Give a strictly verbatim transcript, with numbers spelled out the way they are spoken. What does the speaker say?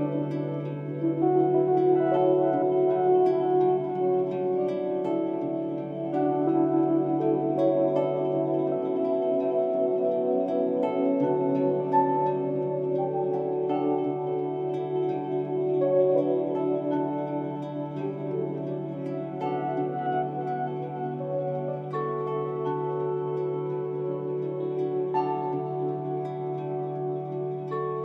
(no speech)